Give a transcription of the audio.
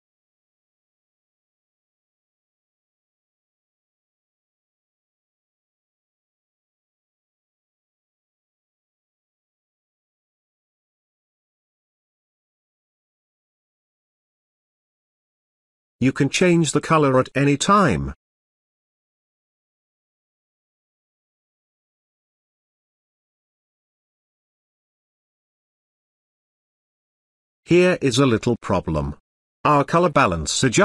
You can change the color at any time. Here is a little problem. Our color balance adjustment